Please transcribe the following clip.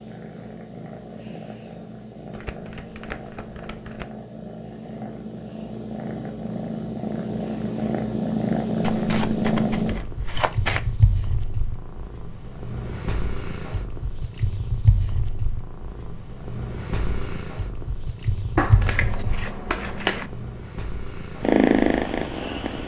(no speech)